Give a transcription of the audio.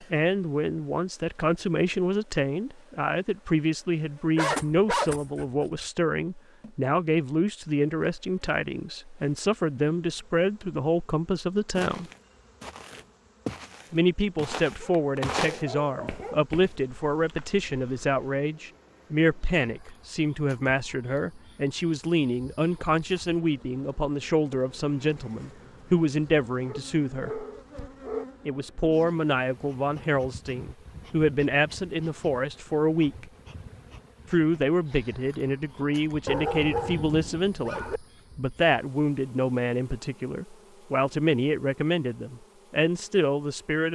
And when once that consummation was attained, I, that previously had breathed no syllable of what was stirring, now gave loose to the interesting tidings, and suffered them to spread through the whole compass of the town. Many people stepped forward and checked his arm, uplifted for a repetition of his outrage. Mere panic seemed to have mastered her, and she was leaning, unconscious and weeping, upon the shoulder of some gentleman, who was endeavoring to soothe her. It was poor, maniacal von Harrelstein, who had been absent in the forest for a week. True, they were bigoted in a degree which indicated feebleness of intellect, but that wounded no man in particular, while to many it recommended them, and still the spirit